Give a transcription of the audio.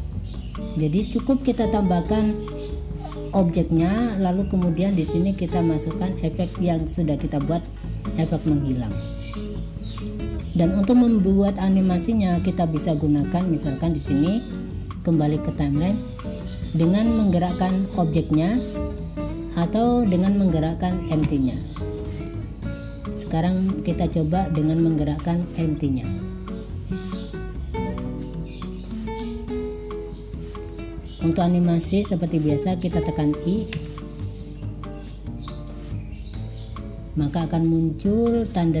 Jadi cukup kita tambahkan objeknya, lalu kemudian di sini kita masukkan efek yang sudah kita buat, efek menghilang. Dan untuk membuat animasinya kita bisa gunakan misalkan di sini, kembali ke timeline dengan menggerakkan objeknya atau dengan menggerakkan empty-nya. Sekarang kita coba dengan menggerakkan empty-nya. Untuk animasi seperti biasa kita tekan I, maka akan muncul tanda